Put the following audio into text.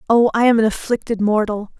Oh, I am an afflicted mortal.